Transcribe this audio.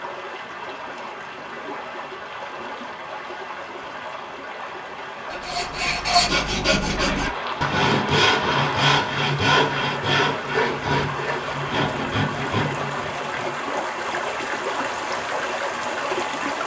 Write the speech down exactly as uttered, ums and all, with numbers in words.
(no speech)